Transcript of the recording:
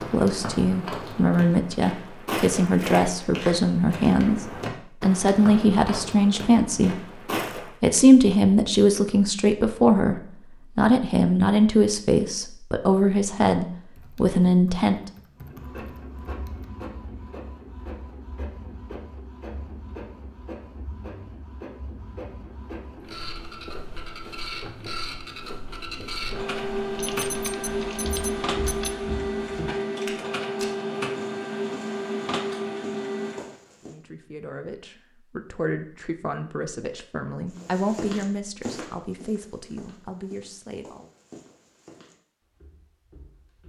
close to you, murmured Mitya, kissing her dress, her bosom, her hands. And suddenly he had a strange fancy. It seemed to him that she was looking straight before her, not at him, not into his face, but over his head, with an intent. Fyodorovich, retorted Trifon Borisovich firmly. I won't be your mistress. I'll be faithful to you. I'll be your slave.